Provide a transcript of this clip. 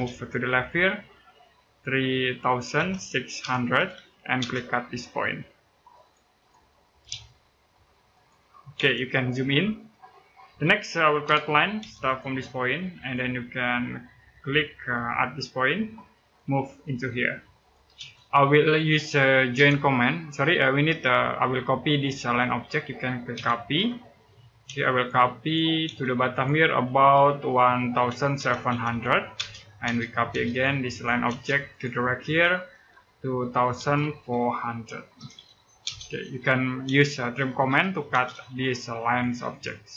Move to the left here, 3600, and click at this point. Okay, you can zoom in. The next will cut line start from this point, and then you can click at this point, move into here. I will use join command. Sorry, I will copy this line object. You can click copy. Here I will copy to the bottom here about 1700, and we copy again this line object to the right here 2400. Okay, you can use trim command to cut these lines objects.